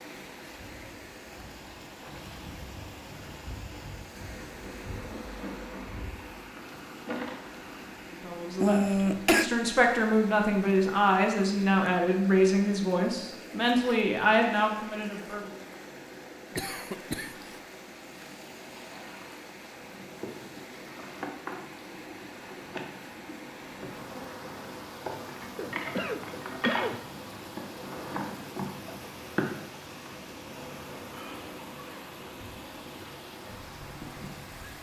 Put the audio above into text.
Mr. Inspector moved nothing but his eyes as he now added, raising his voice. Mentally, I have now committed a burglary.